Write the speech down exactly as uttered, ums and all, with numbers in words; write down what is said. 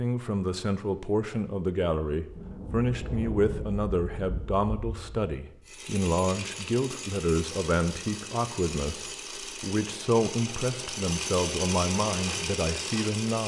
from the central portion of the gallery furnished me with another hebdomadal study in large gilt letters of antique awkwardness, which so impressed themselves on my mind that I see them now.